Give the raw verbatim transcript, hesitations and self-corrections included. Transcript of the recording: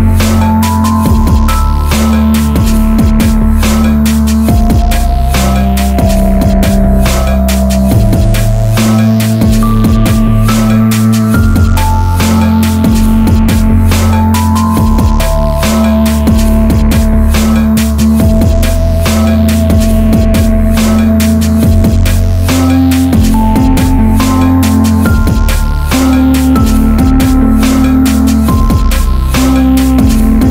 (no speech)